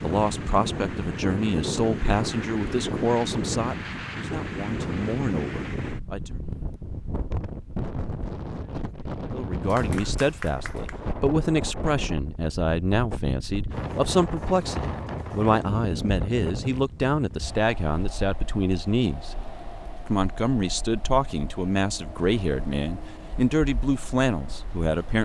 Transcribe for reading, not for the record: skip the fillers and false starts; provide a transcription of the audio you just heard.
The lost prospect of a journey and sole passenger with this quarrelsome sot was not one to mourn over. I turned, still regarding me steadfastly, but with an expression, as I now fancied, of some perplexity. When my eyes met his, he looked down at the staghound that sat between his knees. Montgomery stood talking to a massive gray-haired man in dirty blue flannels, who had apparently